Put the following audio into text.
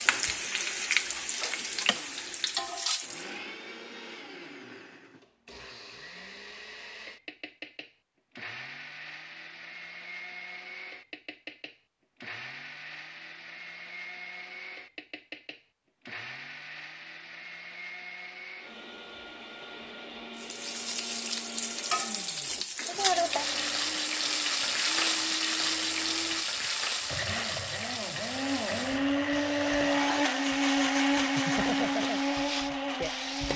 (no speech)